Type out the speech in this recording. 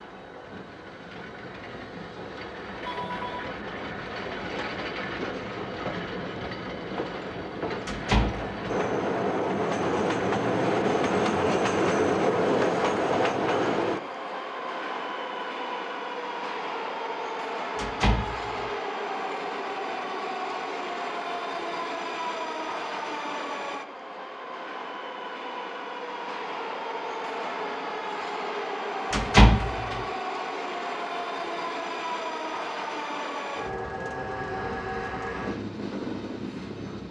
(no speech)